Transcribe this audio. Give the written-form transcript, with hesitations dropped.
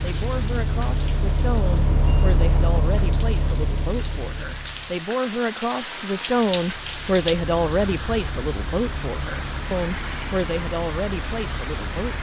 They bore her across to the stone, where they had already placed a little boat for her. They bore her across to the stone, where they had already placed a little boat for her. Where they had already placed a little boat